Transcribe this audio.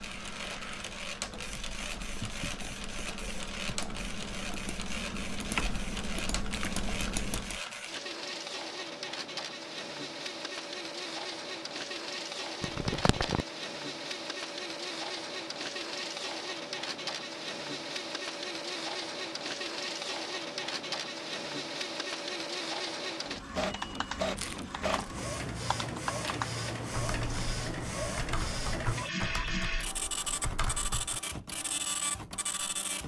(no speech)